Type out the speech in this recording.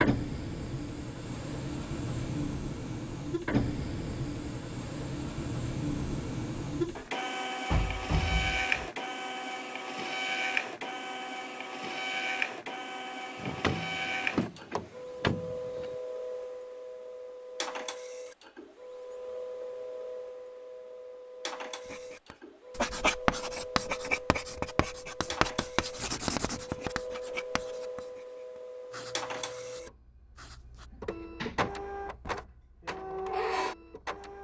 (no speech)